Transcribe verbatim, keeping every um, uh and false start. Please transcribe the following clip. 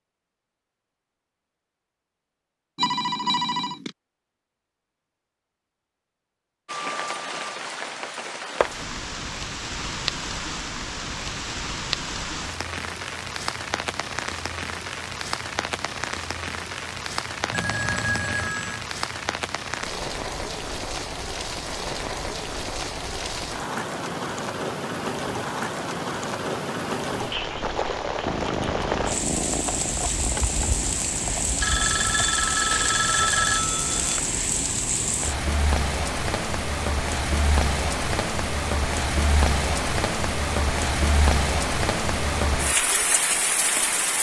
(no speech)